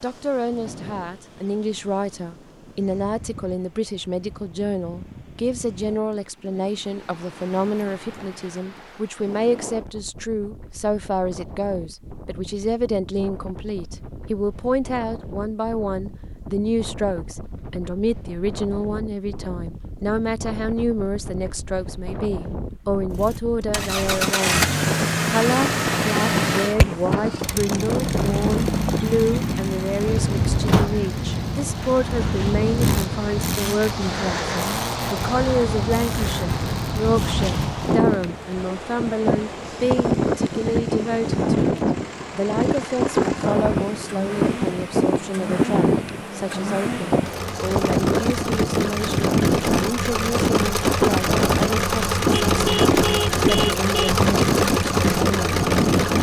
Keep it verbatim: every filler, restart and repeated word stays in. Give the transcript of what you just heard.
Doctor Ernest Hatt, an English writer, in an article in the British Medical Journal, gives a general explanation of the phenomena of hypnotism, which we may accept as true so far as it goes, but which is evidently incomplete. He will point out, one by one, the new strokes, and omit the original one every time, no matter how numerous the next strokes may be, or in what order they are arranged. Colour, black, red, white, brindle, warm, blue, and the various mixtures of each. This sport has been mainly confined to the working classes, the colliers of Lancashire, Yorkshire, Durham, and Northumberland being particularly devoted to it. The like effects will follow more slowly upon the absorption of a drug, such as opium, or when they induce hallucination and introduce an introduction of other toxins, such as